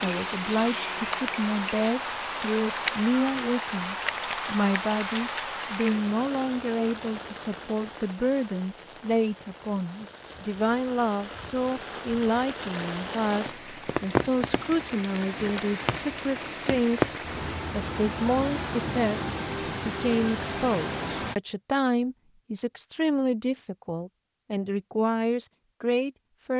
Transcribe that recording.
I was obliged to put my bed near with me, my body being no longer able to support the burden laid upon it. Divine love so enlightened my heart and so scrutinizing its secret springs that the smallest defects became exposed. Such a time is extremely difficult and requires great